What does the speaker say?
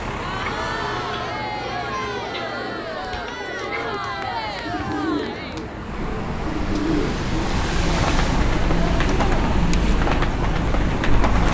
(no speech)